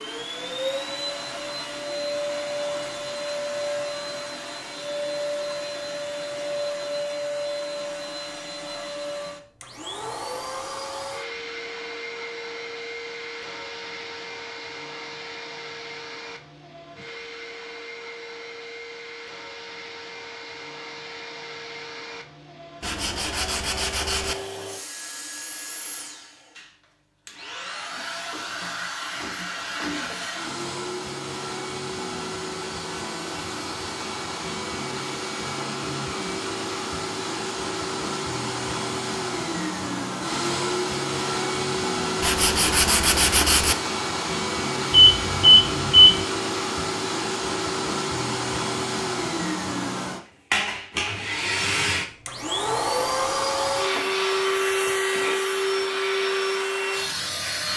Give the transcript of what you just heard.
(no speech)